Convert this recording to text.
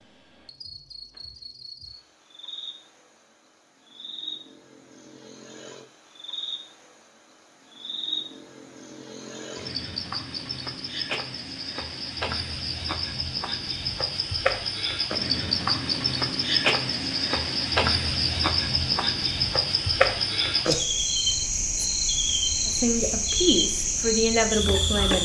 A piece for the inevitable calamity.